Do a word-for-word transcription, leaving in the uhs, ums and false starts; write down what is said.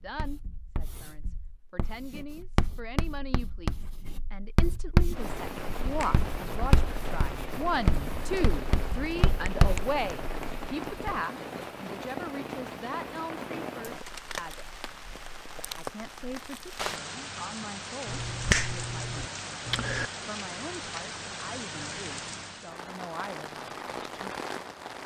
"Done," said Clarence. "For ten guineas, for any money you please." And instantly they set walk as Roger cried, "One, two, three, and away! Keep the path, and whichever reaches that elm tree first, has it." "I can't say particularly, on my soul," replied Clarence. "For my own part, I was in the lead, so I know I would."